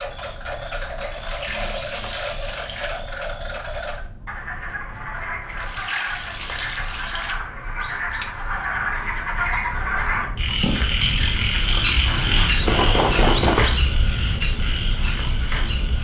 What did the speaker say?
(no speech)